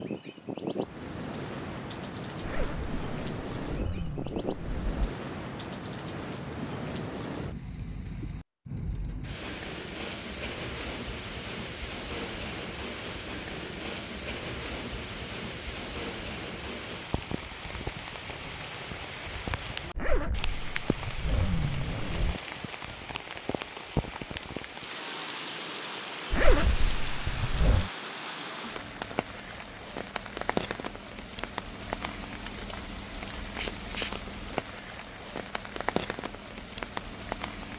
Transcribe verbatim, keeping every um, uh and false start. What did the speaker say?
(no speech)